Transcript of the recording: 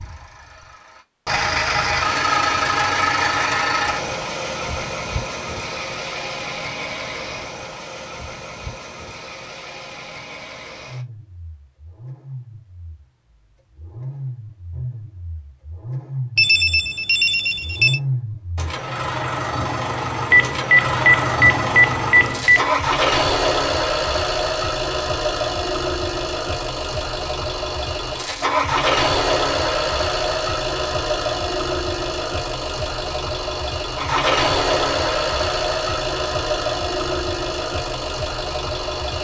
(no speech)